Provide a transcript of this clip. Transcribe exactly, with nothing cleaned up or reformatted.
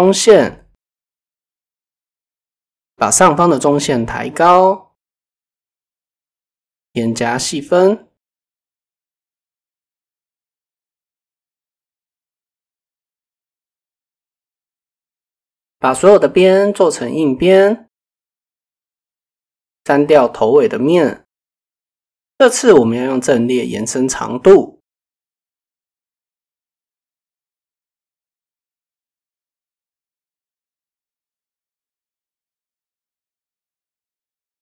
中线，把上方的中线抬高，添加细分，把所有的边做成硬边，删掉头尾的面。这次我们要用阵列延伸长度。